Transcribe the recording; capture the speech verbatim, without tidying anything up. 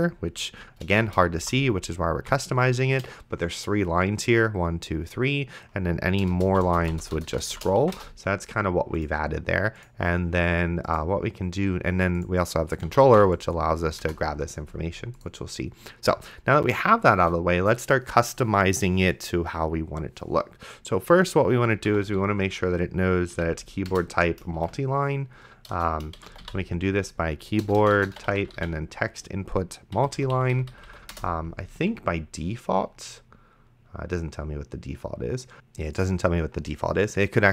which again, hard to see, which is why we're customizing it, but there's three lines here, one, two, three, and then any more lines would just scroll. So that's kind of what we've added there. And then uh, what we can do, and then we also have the controller, which allows us to grab this information, which we'll see. So now that we have that out of the way, let's start customizing it to how we want it to look. So first, what we want to do is we want to make sure that it knows that it's keyboard type multi-line. Um, we can do this by keyboard type and then text input multi-line. Um, I think by default, uh, it doesn't tell me what the default is. Yeah, it doesn't tell me what the default is. It could actually